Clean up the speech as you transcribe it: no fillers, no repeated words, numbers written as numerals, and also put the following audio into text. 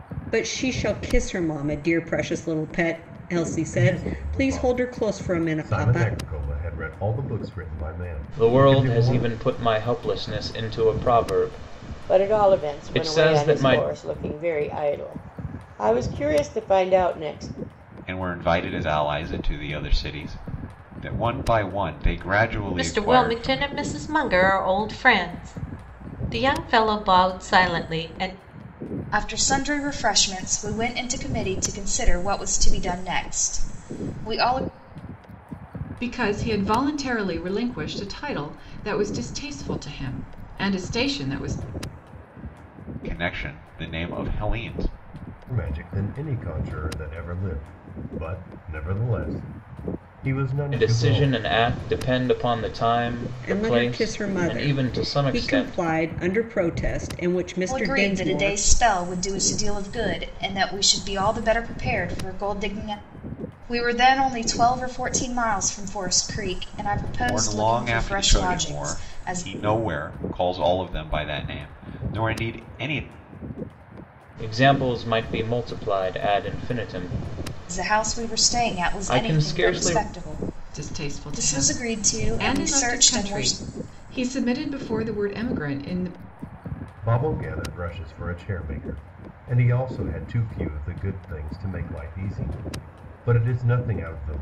"But she shall kiss her, Mama, dear precious little pet," Elsie said. "Please hold her close for a minute, Papa." Simon Agricola had read all the books written by man. The world has even put my helplessness into a proverb. But at all events, went away on his horse, looking very idle. I was curious to find out next, and were invited as allies into the other cities, that one by one they gradually Mr. Wilmington and Mrs. Munger are old friends. The young fellow bowed silently, and after sundry refreshments, we went into committee to consider what was to be done next. We all because he had voluntarily relinquished a title that was distasteful to him, and a station that was connection, the name of Hellenes. Magic than any conjurer that ever lived, but nevertheless, he was none. A decision and act depend upon the time, the and place, let her kiss her mother. And even to some extent. He complied under protest, in which Mr. Dinsmore agreed that a day's spell would do us a deal of good, and that we should be all the better prepared for gold digging. We were then only 12 or 14 miles from Forest Creek, and I proposed looking for fresh lodgings. As he nowhere calls all of them by that name, nor indeed any. Examples might be multiplied ad infinitum. The house we were staying at was anything but respectable. Distasteful. This was agreed to, and we searched and were. He submitted before the word emigrant in the. Bobble gathered brushes for a chair maker, and he also had too few of the good things to make life easy. But it is nothing out of the